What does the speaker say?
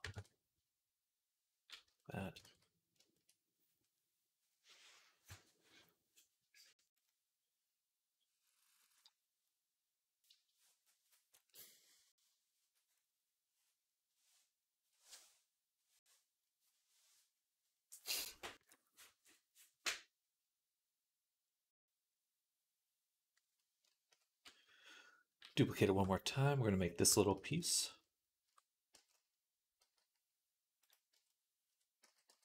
That. Duplicate it one more time. We're going to make this little piece.